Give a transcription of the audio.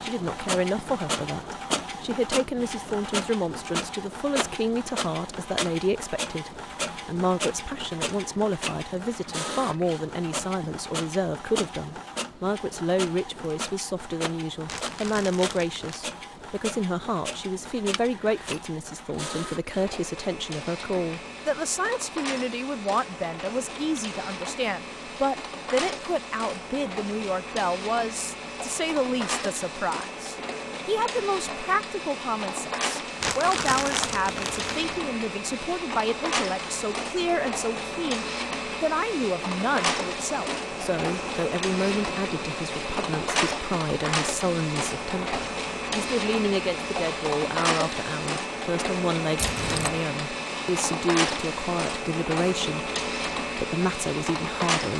She did not care enough for her for that. She had taken Mrs. Thornton's remonstrance to the full as keenly to heart as that lady expected, and Margaret's passion at once mollified her visitor far more than any silence or reserve could have done. Margaret's low, rich voice was softer than usual, her manner more gracious, because in her heart she was feeling very grateful to Mrs. Thornton for the courteous attention of her call. That the science community would want Benda was easy to understand, but that it could outbid the New York Bell was, to say the least, a surprise. He had the most practical common sense, well-balanced habits of thinking and living supported by an intellect so clear and so keen that I knew of none to excel. So, though every moment added to his repugnance, his pride and his sullenness of temper, he stood leaning against the dead wall hour after hour, first on one leg, then on the other. He was subdued to a quiet deliberation, but the matter was even harder